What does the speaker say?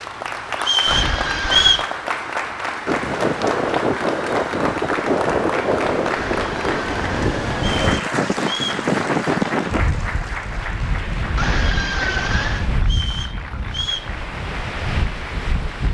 (no speech)